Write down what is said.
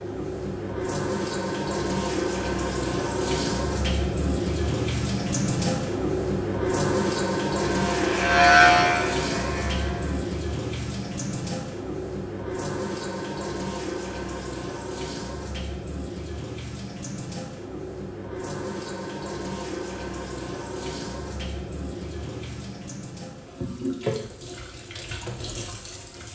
(no speech)